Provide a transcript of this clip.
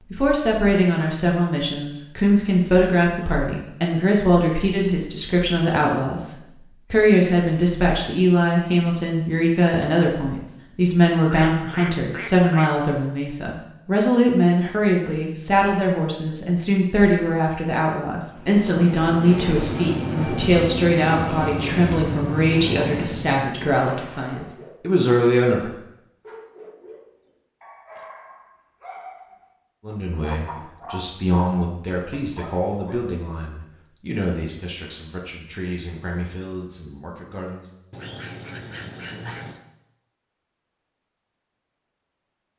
Before separating on our several missions, Coonskin photographed the party, and Griswold repeated his description of the outlaws. Couriers had been dispatched to Ely, Hamilton, Eureka, and other points. These men were bound for Hunter, 7 miles over the mesa. Resolute men hurriedly saddled their horses, and soon 30 were after the outlaws. Instantly, Don leaped to his feet, and with tail straight out, body trembling from rage, he uttered a savage growl of defiance. It was early on a London way, just beyond what they're pleased to call the building line. You know these districts of wretched trees and grimy fields and market gardens.